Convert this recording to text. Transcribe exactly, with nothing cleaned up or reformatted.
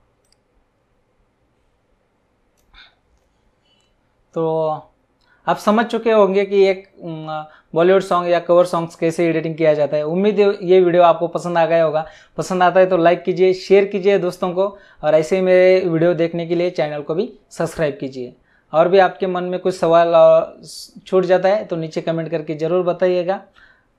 तो आप समझ चुके होंगे कि एक बॉलीवुड सॉन्ग या कवर सॉन्ग्स कैसे एडिटिंग किया जाता है। उम्मीद है ये वीडियो आपको पसंद आ गया होगा। पसंद आता है तो लाइक कीजिए, शेयर कीजिए दोस्तों को, और ऐसे ही मेरे वीडियो देखने के लिए चैनल को भी सब्सक्राइब कीजिए। और भी आपके मन में कुछ सवाल छूट जाता है तो नीचे कमेंट करके ज़रूर बताइएगा।